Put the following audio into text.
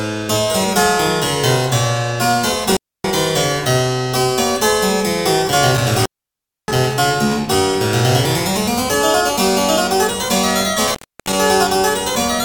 (no speech)